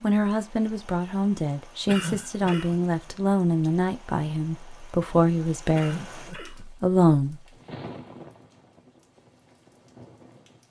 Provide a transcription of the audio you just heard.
When her husband was brought home dead, she insisted on being left alone in the night by him before he was buried. Alone.